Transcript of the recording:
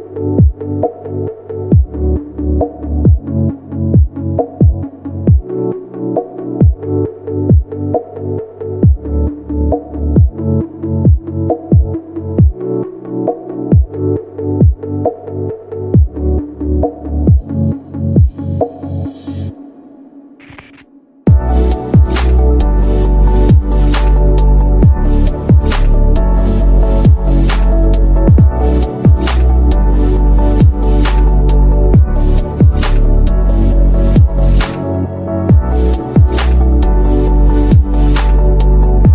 (no speech)